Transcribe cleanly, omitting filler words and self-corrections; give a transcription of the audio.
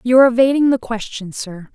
You're evading the question, sir.